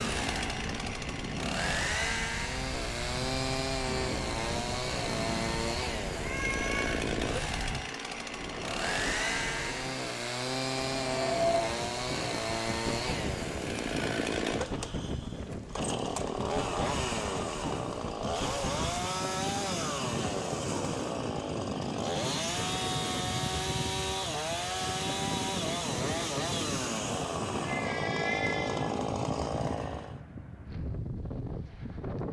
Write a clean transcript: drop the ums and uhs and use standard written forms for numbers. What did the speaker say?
(no speech)